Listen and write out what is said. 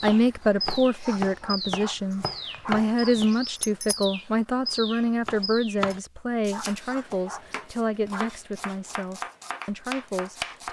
I make but a poor figure at composition. My head is much too fickle. My thoughts are running after birds' eggs, play, and trifles, till I get vexed with myself,